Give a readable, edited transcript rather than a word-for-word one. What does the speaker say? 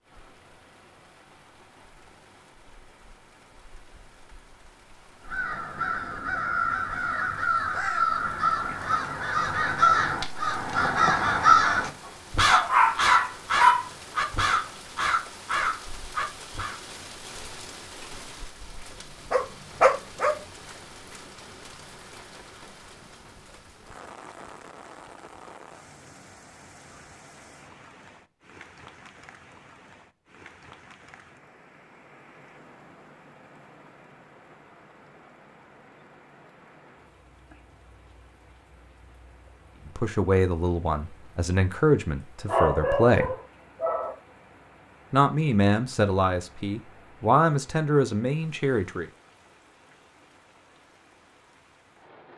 Push away the little one as an encouragement to further play. "Not me, ma'am," said Elias P. "Why, I'm as tender as a Maine cherry tree."